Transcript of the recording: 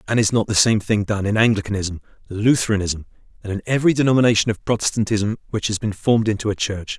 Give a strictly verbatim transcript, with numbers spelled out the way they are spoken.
And is not the same thing done in Anglicanism, Lutheranism, and in every denomination of Protestantism which has been formed into a church?